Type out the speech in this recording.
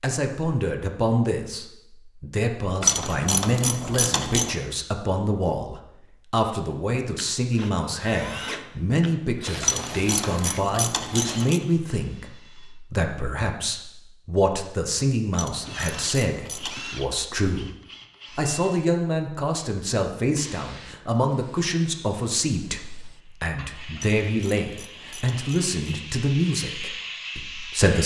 As I pondered upon this, there passed by many pleasant pictures upon the wall. After the way the Singing Mouse had, many pictures of days gone by which made me think that perhaps what the Singing Mouse had said was true. I saw the young man cast himself face down among the cushions of a seat, and there he lay and listened to the music. Said the